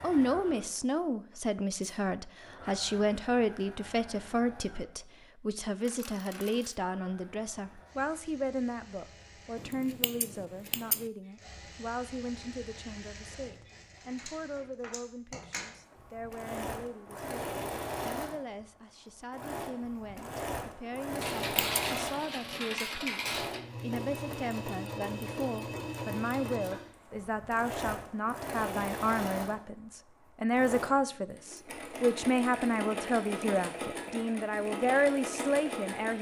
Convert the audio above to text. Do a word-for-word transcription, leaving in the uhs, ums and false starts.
"Oh no, miss, no," said Missus Hurd, as she went hurriedly to fetch a fur tippet, which her visitor had laid down on the dresser. Whilst he read in that book, or turned the leaves over, not reading it, whilst he went into the chamber of the state, and pored over the woven pictures, there wherein the lady was sitting. Nevertheless, as she sadly came and went, preparing the supper, she saw that he was appeased, in a better temper than before. "But my will is that thou shalt not have thine armour and weapons, and there is a cause for this, which may happen I will tell thee hereafter. Deem that I will verily slay him ere he